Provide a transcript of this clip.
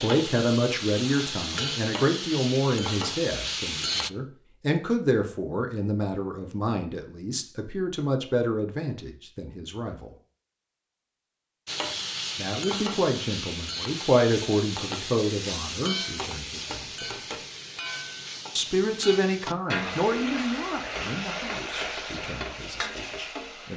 Blake had a much readier tongue and a great deal more in his head than the other, and could therefore, in the matter of mind at least, appear to much better advantage than his rival. "That would be quite gentlemanly, quite according to the code of honor," returned the Stranger. "Spirits of any kind, nor even wine, in the house," returned his speech.